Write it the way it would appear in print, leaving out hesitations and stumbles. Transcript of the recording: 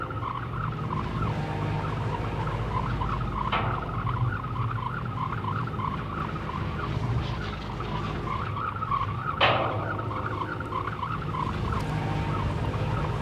(no speech)